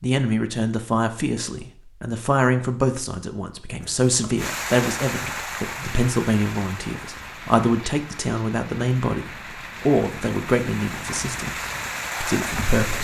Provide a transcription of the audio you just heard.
The enemy returned the fire fiercely, and the firing from both sides at once became so severe that it was evident that the Pennsylvania volunteers either would take the town without the main body, or that they would greatly need its assistance, suited for the purpose.